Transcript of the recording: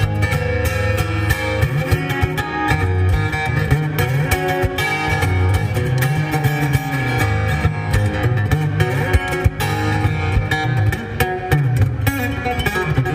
(no speech)